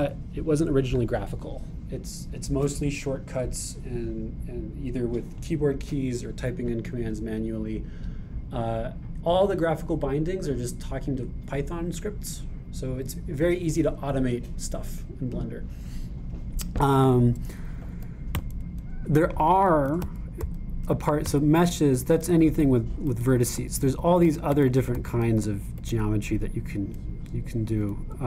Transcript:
It wasn't originally graphical. It's mostly shortcuts and either with keyboard keys or typing in commands manually. All the graphical bindings are just talking to Python scripts, so it's very easy to automate stuff in Blender. There are a part, so meshes, that's anything with vertices. There's all these other different kinds of geometry that you can do.